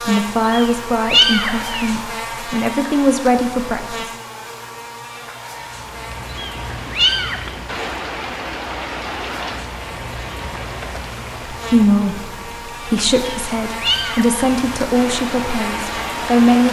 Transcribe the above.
When the fire was bright and crackling, when everything was ready for breakfast. He shook his head and assented to all she proposed, though many